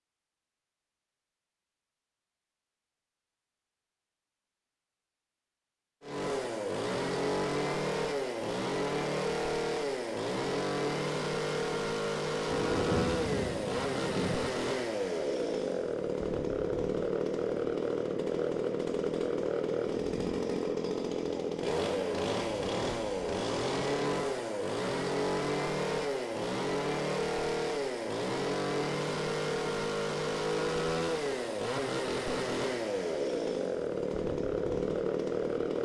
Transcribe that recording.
(no speech)